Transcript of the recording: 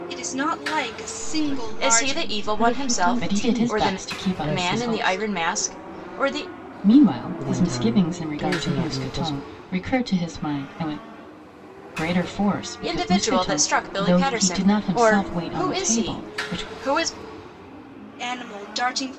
It is not like a single large... Is he the evil one himself? But he did his best to keep the man in the iron mask? Or the... Meanwhile, his misgivings in regard to Mousqueton recurred to his mind, and with greater force. The individual that struck Billy Patterson. He did not himself wait on the table. Who is... Animal darting